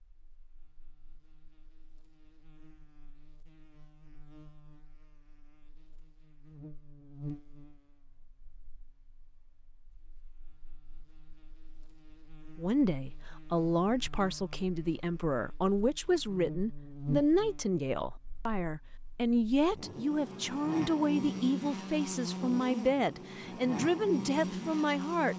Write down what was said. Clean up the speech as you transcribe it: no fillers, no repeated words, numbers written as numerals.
One day, a large parcel came to the emperor on which was written, "The Nightingale, fire, and yet you have charmed away the evil faces from my bed and driven death from my heart.